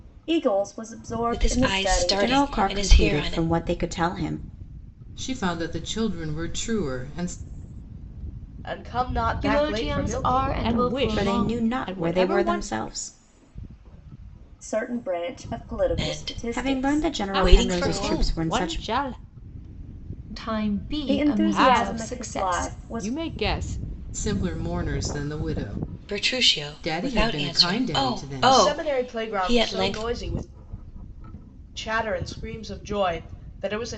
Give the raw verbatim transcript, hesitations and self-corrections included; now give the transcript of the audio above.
Eagles was absorbed with his in eyes study. Starting General Carr concluded from what they could tell him. She found that the children were truer and and come not back late from milking, are and, and will wish, for they knew not where they were themselves. Certain branch of political and statistics. Having learned that General Penrose's troops were in such shall time be the enthusiasm of success was you may guess simpler mourners than the widow. Bertruccio, Daddy had been answering. a kind daddy oh, to them. Oh, the seminary playground was so length... noisy with chatter and screams of joy that it was